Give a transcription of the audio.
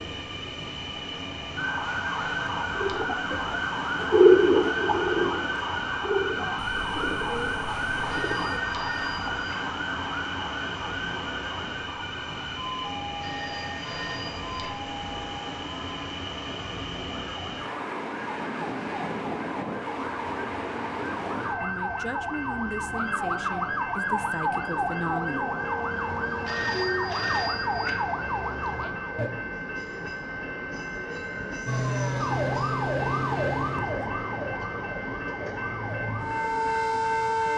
Judgment on this sensation is the psychical phenomenon.